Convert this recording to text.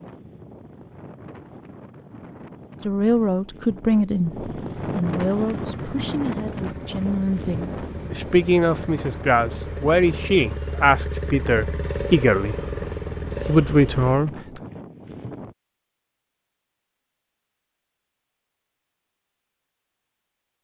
The railroad could bring it in, and the railroad was pushing ahead with genuine vigor. "Speaking of Mrs. Grouse, where is she?" asked Peter eagerly. He would return